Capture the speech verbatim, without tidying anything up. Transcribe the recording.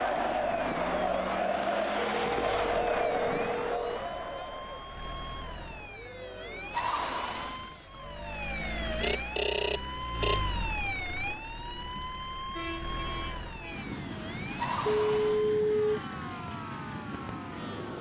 (no speech)